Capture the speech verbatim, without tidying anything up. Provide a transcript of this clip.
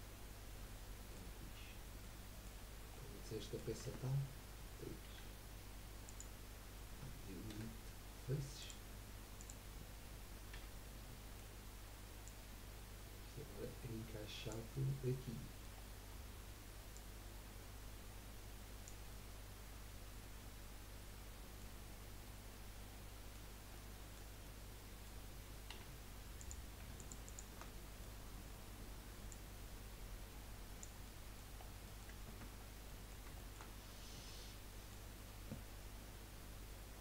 Esta peça está delete faces. Agora é encaixado aqui.